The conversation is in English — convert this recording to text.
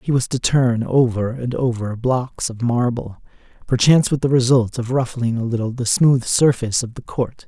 He was to turn over and over blocks of marble, perchance with the result of ruffling a little the smooth surface of the court.